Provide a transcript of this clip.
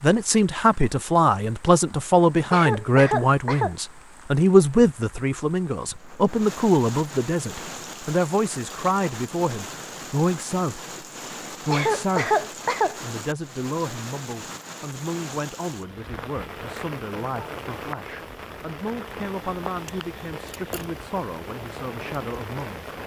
Then it seemed happy to fly and pleasant to follow behind great white wings, and he was with the 3 flamingos, up in the cool above the desert, and their voices cried before him, going south, and the desert below him mumbled, and Mung went onward with his work to sunder life from flesh, and Mung came upon a man who became stricken with sorrow when he saw the shadow of Mung.